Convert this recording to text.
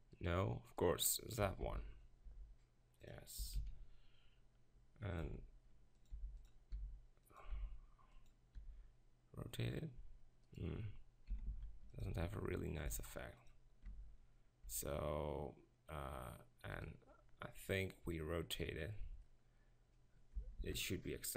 No, of course, that one. Yes. And rotate it. Doesn't have a really nice effect. So, and I think we rotate it. It should be acceptable.